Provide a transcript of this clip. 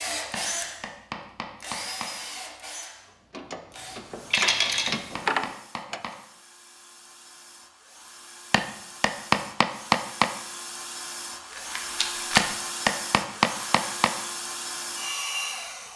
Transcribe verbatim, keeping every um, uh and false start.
(no speech)